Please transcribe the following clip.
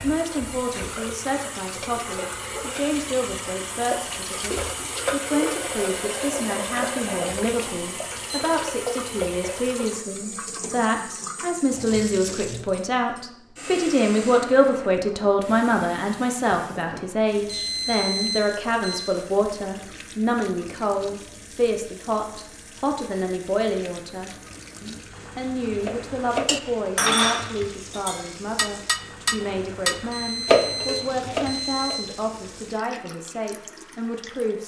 Most important is certified properly, the James Gilverthwaite birth certificate, is going to prove that this man has been born in Liverpool about 62 years previously. That, as Mr. Lindsay was quick to point out, fitted in with what Gilverthwaite had told my mother and myself about his age. Then there are caverns full of water, numbingly cold, fiercely hot, hotter than any boiling water, and knew that the love of the boy would not leave his father and mother, who made a great man, was worth 10,000 offers to die for his sake, and would prove